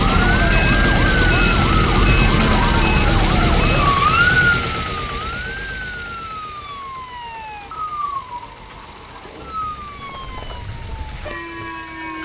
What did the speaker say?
(no speech)